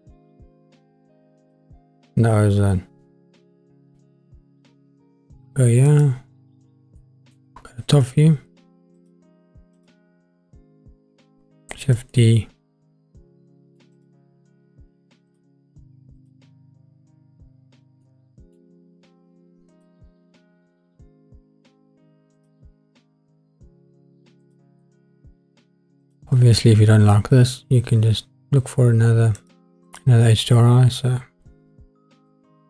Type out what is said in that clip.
Đâu rồi? Toffee. Shift D. Obviously, if you don't like this, you can just look for another HDRI. So